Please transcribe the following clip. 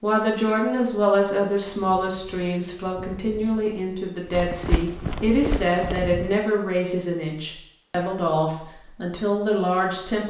while the Jordan as well as other smaller streams flow continually into the Dead Sea, it is said that it never raises an inch, levelled off, until the large temple